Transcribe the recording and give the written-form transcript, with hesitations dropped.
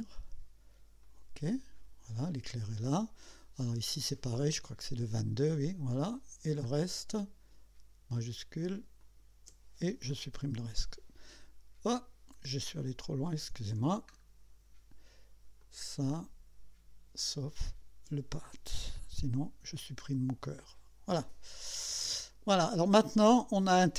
Ok, voilà, l'éclair est là. Alors ici c'est pareil, je crois que c'est le 22, oui, voilà. Et le reste, majuscule, et je supprime le reste. Oh, je suis allé trop loin, excusez-moi. Ça, sauf le path. Sinon, je supprime mon cœur. Voilà. Voilà, alors maintenant, on a un